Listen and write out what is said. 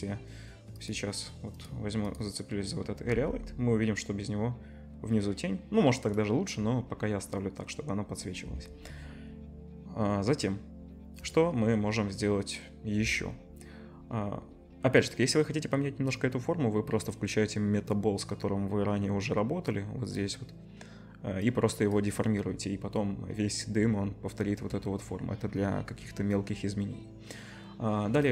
Я сейчас вот возьму, зацеплюсь за вот этот Area Light, мы увидим, что без него внизу тень. Ну, может, так даже лучше, но пока я оставлю так, чтобы оно подсвечивалось. Затем, что мы можем сделать еще? Опять же таки, если вы хотите поменять немножко эту форму, вы просто включаете MetaBall, с которым вы ранее уже работали, вот здесь вот, и просто его деформируете, и потом весь дым, он повторит вот эту вот форму. Это для каких-то мелких изменений. Далее